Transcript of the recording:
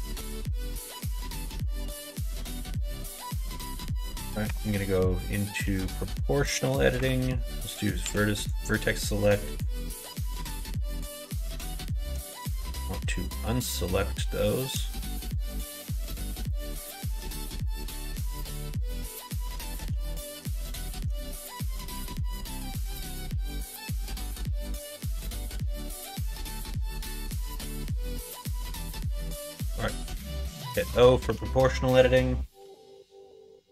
All right, I'm gonna go into proportional editing. Let's do vertex select. I want to unselect those. All right, hit O for proportional editing.